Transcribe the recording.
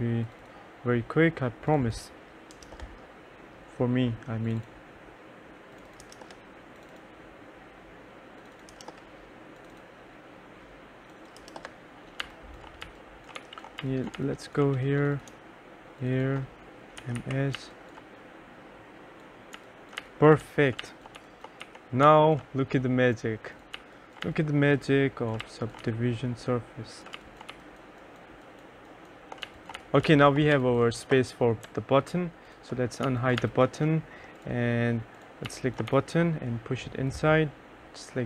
be very quick, I promise. For me, I mean. Yeah, let's go here, MS. Perfect. Now look at the magic. Look at the magic of subdivision surface. Okay, now we have our space for the button. So let's unhide the button and let's select the button and push it inside, just like